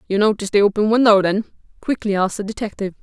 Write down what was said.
"You noticed the open window, then?" quickly asked the detective.